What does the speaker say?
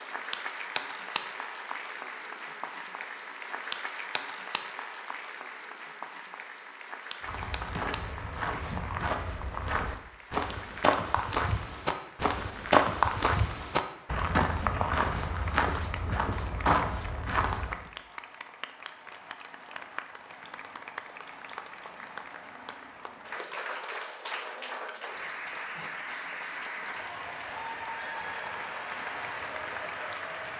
(no speech)